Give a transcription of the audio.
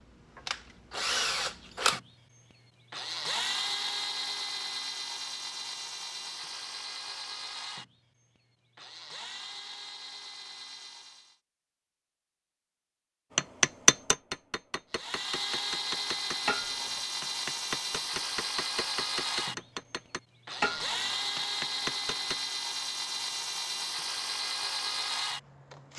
(no speech)